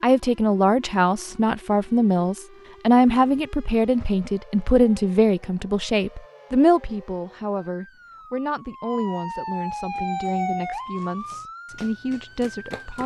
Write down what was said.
I have taken a large house not far from the mills, and I am having it prepared and painted and put into very comfortable shape. The mill people, however, were not the only ones that learned something during the next few months. In a huge desert of